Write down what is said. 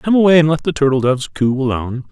Hem away and let the turtle doves coo alone.